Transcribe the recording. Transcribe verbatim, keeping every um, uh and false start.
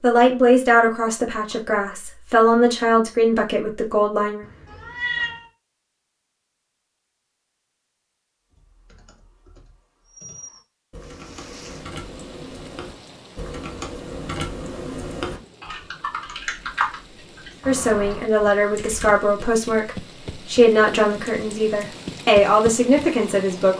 The light blazed out across the patch of grass, fell on the child's green bucket with the gold line. Her sewing and a letter with the Scarborough postmark. She had not drawn the curtains either. Hey, all the significance of his book